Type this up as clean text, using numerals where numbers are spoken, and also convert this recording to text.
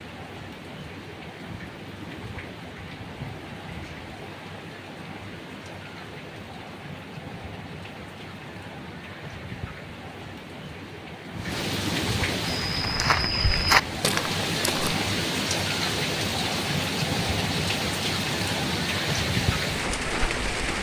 (no speech)